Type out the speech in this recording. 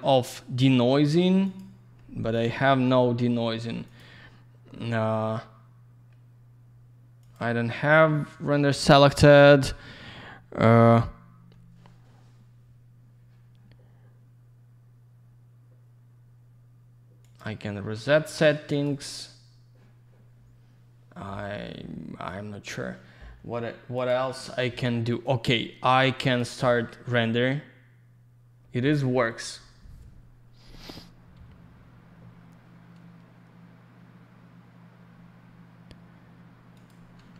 of denoising, but I have no denoising. I don't have render selected. I can reset settings. I'm not sure what else I can do. Okay, I can start render. It works.